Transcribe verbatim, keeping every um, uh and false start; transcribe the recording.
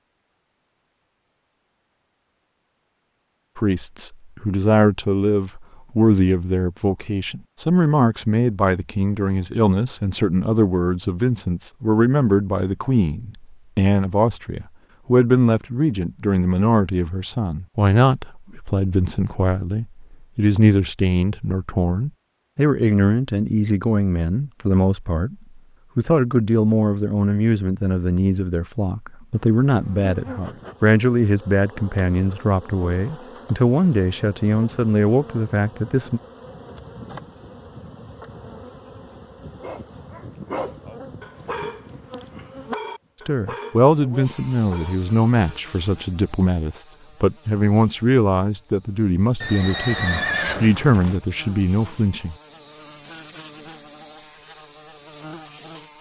priests who desired to live worthy of their vocation. Some remarks made by the king during his illness and certain other words of Vincent's were remembered by the queen, Anne of Austria, who had been left regent during the minority of her son. "Why not?" replied Vincent quietly. "It is neither stained nor torn." They were ignorant and easygoing men, for the most part, who thought a good deal more of their own amusement than of the needs of their flock, but they were not bad at heart. Gradually his bad companions dropped away, until one day Chatillon suddenly awoke to the fact that this stir. Well did Vincent know that he was no match for such a diplomatist, but having once realized that the duty must be undertaken, he determined that there should be no flinching.